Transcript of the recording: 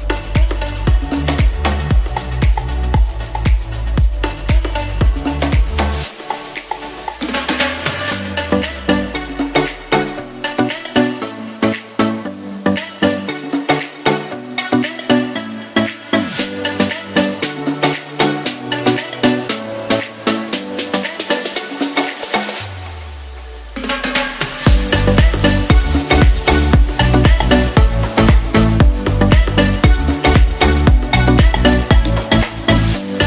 (no speech)